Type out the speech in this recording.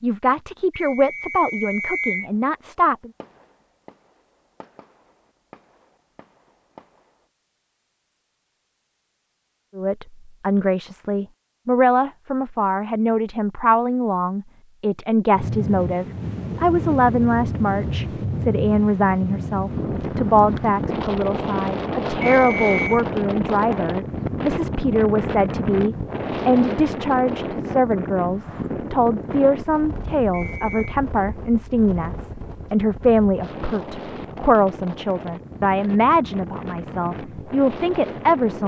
You've got to keep your wits about you in cooking and not stop. It ungraciously. Marilla, from afar, had noted him prowling along it and guessed his motive. "I was 11 last March," said Anne, resigning herself to bald facts with a little sigh. "A terrible worker and driver, Mrs. Peter was said to be, and discharged servant girls told fearsome tales of her temper and stinginess, and her family of pert, quarrelsome children. I imagine about myself, you will think it ever so